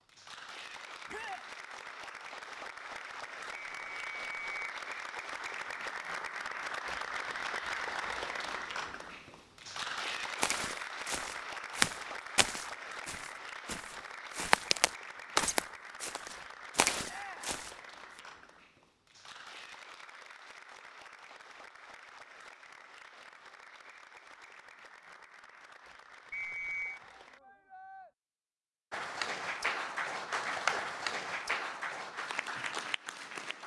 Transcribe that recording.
(no speech)